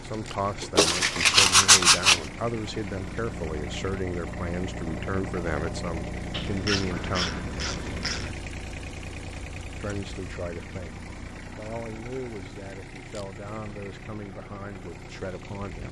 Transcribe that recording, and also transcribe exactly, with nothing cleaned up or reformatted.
Some talks that might be steadily down. Others hid them carefully, asserting their plans to return for them at some convenient time. Strenuously tried to think. But all he knew was that if he fell down, those coming behind would tread upon him.